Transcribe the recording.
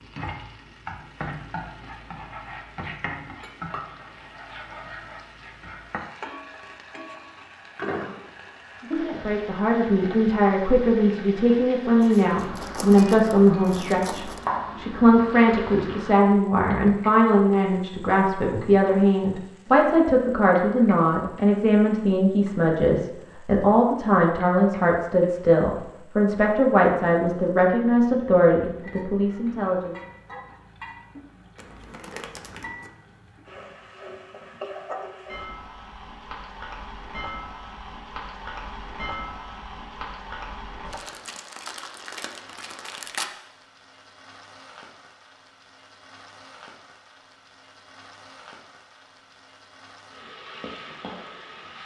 Break the heart of me, too tired quickly to be taking it from me now, when I'm just on the home stretch. She clung frantically to the sagging wire, and finally managed to grasp it with the other hand. Whiteside took the cards with a nod, and examined the inky smudges, and all the time Tarling's heart stood still, for Inspector Whiteside was the recognized authority of the police intelligence.